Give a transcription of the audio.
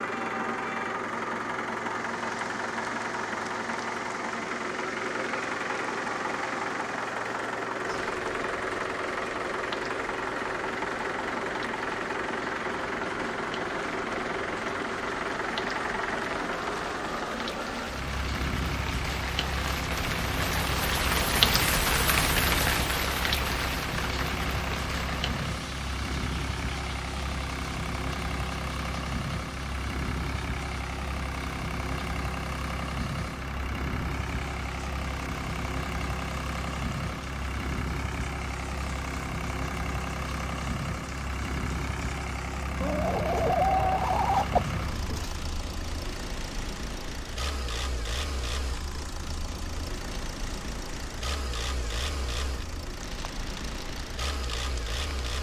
(no speech)